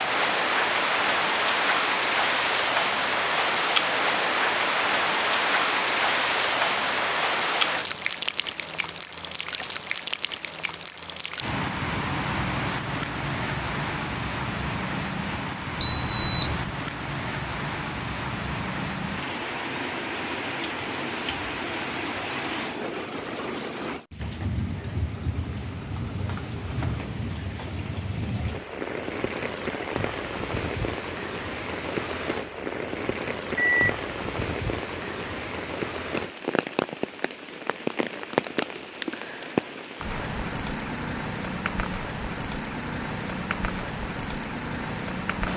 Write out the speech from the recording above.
(no speech)